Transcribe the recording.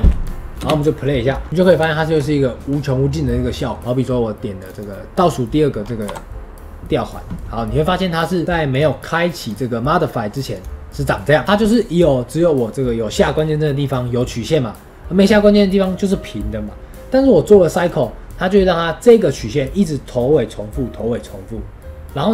然后我们就 play 一下，你就可以发现它就是一个无穷无尽的一个效果。好比说我点的这个倒数第2个这个调环，好，你会发现它是在没有开启这个 modify 之前是长这样，它就是只有我这个有下关键帧的地方有曲线嘛，没下关键的地方就是平的嘛。但是我做了 cycle， 它就会让它这个曲线一直头尾重复，头尾重复。